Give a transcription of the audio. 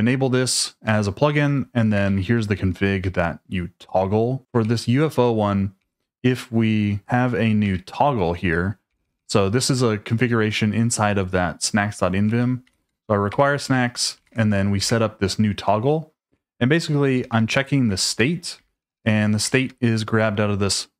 enable this as a plugin, and then here's the config that you toggle for this UFO one. If we have a new toggle here, so this is a configuration inside of that snacks.invim. So I require snacks, and then we set up this new toggle. And basically I'm checking the state, and the state is grabbed out of this